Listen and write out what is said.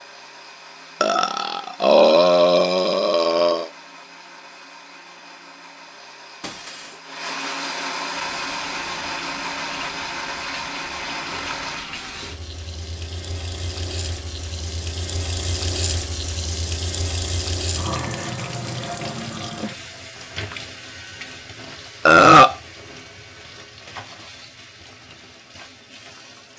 (no speech)